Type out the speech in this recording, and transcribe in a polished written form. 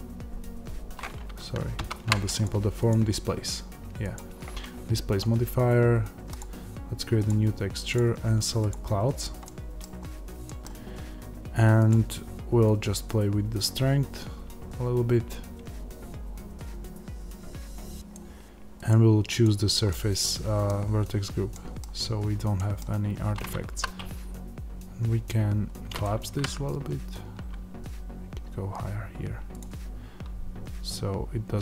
Sorry, not the simple, the form displace. Yeah, displace modifier. Let's create a new texture and select clouds. And we'll just play with the strength a little bit. And we'll choose the surface vertex group, so we don't have any artifacts. We can collapse this a little bit, go higher here, so it doesn't